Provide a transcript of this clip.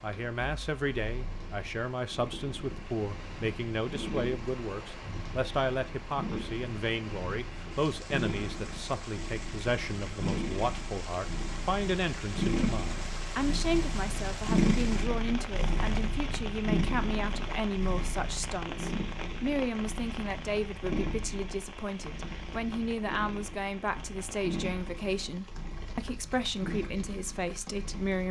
I hear Mass every day, I share my substance with the poor, making no display of good works, lest I let hypocrisy and vainglory, those enemies that subtly take possession of the most watchful heart, find an entrance into mine. I'm ashamed of myself for having been drawn into it, and in future you may count me out of any more such stunts. Miriam was thinking that David would be bitterly disappointed when he knew that Anne was going back to the States during vacation. A expression creep into his face, stated Miriam.